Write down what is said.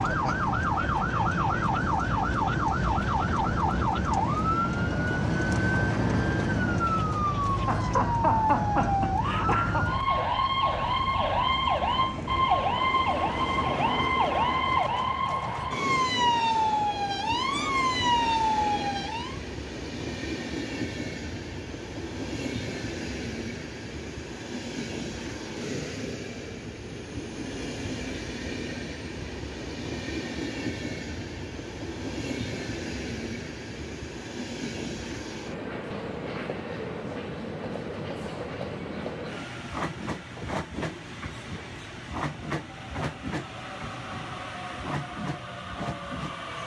(no speech)